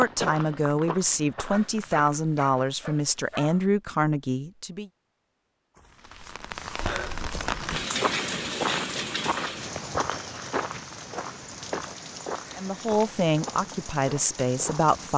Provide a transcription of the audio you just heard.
A short time ago, we received $20,000 from Mr. Andrew Carnegie to be... And the whole thing occupied a space about